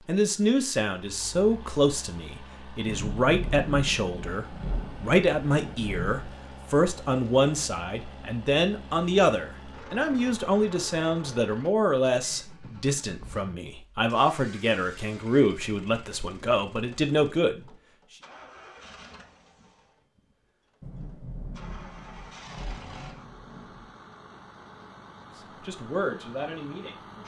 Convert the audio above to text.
And this new sound is so close to me. It is right at my shoulder, right at my ear, first on one side and then on the other. And I'm used only to sounds that are more or less distant from me. I've offered to get her a kangaroo if she would let this one go, but it did no good. Just words without any meaning.